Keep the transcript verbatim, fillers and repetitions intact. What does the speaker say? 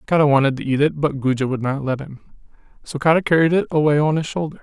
Kata wanted to eat it, but Guja would not let him. So Kata carried it away on his shoulder.